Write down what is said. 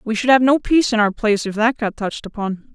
We should have no peace in our place if that got touched upon.